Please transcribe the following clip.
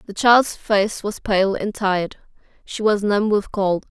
The child's face was pale and tired. She was numb with cold.